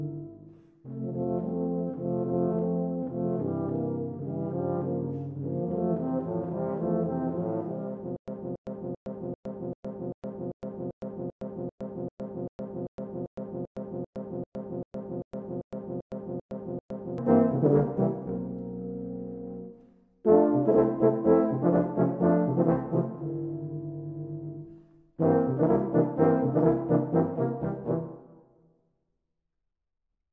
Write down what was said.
(no speech)